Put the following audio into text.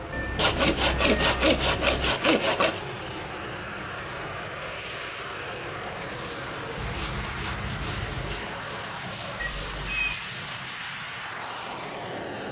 (no speech)